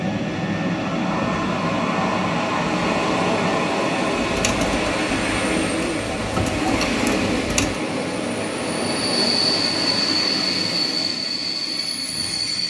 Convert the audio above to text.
(no speech)